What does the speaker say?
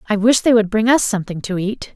I wish they would bring us something to eat.